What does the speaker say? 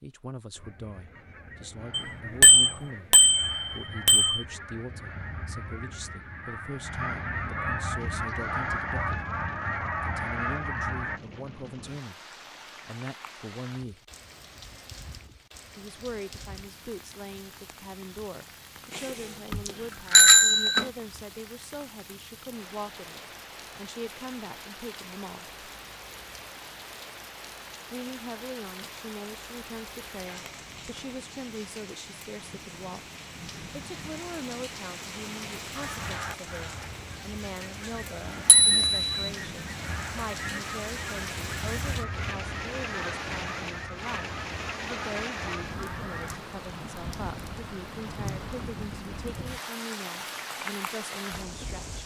Each one of us would die, just like an ordinary criminal, were he to approach the altar sacrilegiously. For the first time, the prince saw so gigantic a document, containing an inventory of one province only, and that for 1 year. He was worried to find his boots laying at the cabin door. The children playing on the woodpile told him that mother said they were so heavy she couldn't walk in them, and she had come back and taken them off. Leaning heavily on it, she managed to return to the trail, but she was trembling so that she scarcely could walk. It took little or no account of the immediate consequences of this, and the man of Millborough, in his desperation, might, in his very frenzy, overlook the possibility of his plan coming to light, for the very deed he had committed to cover himself up. The weak and tired quicker than to be taking it from me now, when I'm just on the home stretch.